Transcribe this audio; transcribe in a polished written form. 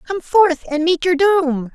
Come forth and meet your doom!